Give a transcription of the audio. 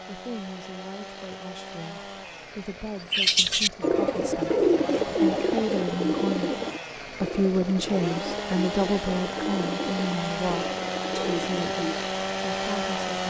Within was a large whitewashed room, with a bed draped in tinted poppy stuff, and cradled in the corner, a few wooden chairs, and a double-barrelled gun hanging on the wall, to his right hand. The Countess of